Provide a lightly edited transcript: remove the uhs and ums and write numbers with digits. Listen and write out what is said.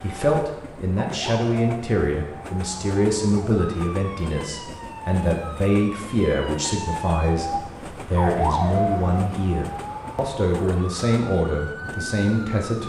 He felt in that shadowy interior the mysterious immobility of emptiness, and that vague fear which signifies there is no one here. Passed over in the same order, the same taciturn